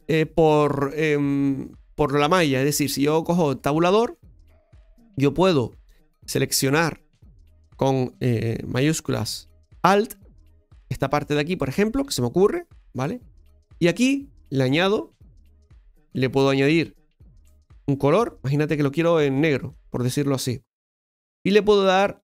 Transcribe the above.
por la malla. Es decir, si yo cojo tabulador, yo puedo seleccionar con mayúsculas Alt esta parte de aquí, por ejemplo, que se me ocurre, ¿vale? Y aquí le puedo añadir un color. Imagínate que lo quiero en negro, por decirlo así. Y le puedo dar